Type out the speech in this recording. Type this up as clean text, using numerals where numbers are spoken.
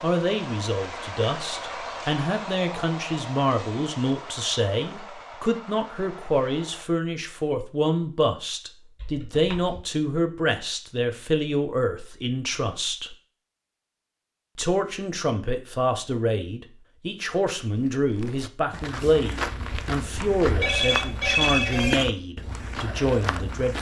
Are they resolved to dust? And have their country's marbles naught to say? Could not her quarries furnish forth one bust, did they not to her breast their filial earth intrust? Torch and trumpet fast arrayed, each horseman drew his battle blade, and furious every charger neighed to join the dreadful